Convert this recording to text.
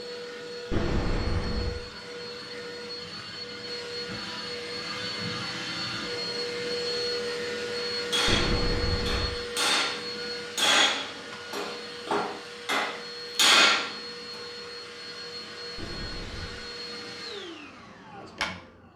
(no speech)